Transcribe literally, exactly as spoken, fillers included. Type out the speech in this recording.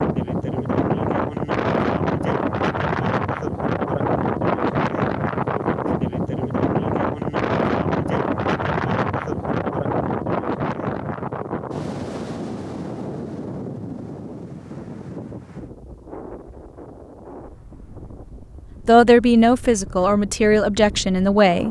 Though there be no physical or material objection in the way,